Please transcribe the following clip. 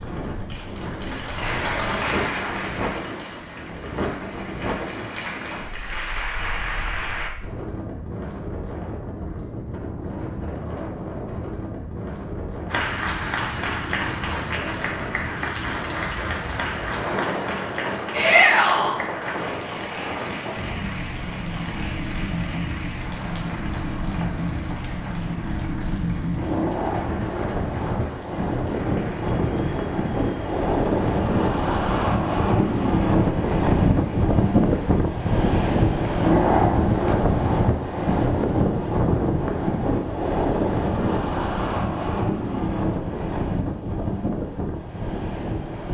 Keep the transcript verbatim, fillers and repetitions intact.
(no speech)